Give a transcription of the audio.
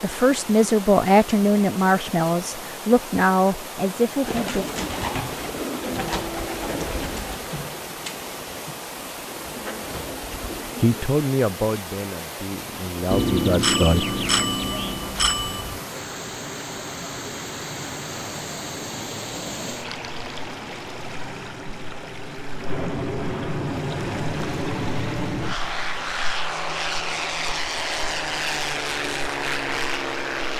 The first miserable afternoon at Marshmallows looked now as if it had been. He told me about Bernard and now he got gone.